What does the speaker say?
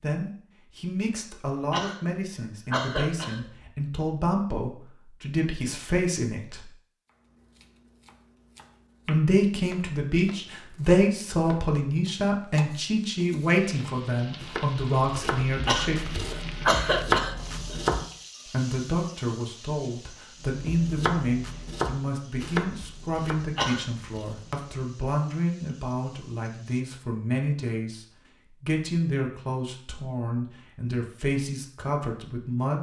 Then he mixed a lot of medicines in the basin and told Bumpo to dip his face in it. When they came to the beach, they saw Polynesia and Chi-Chi waiting for them on the rocks near the ship. And the doctor was told that in the morning he must begin scrubbing the kitchen floor. After blundering about like this for many days, getting their clothes torn and their faces covered with mud,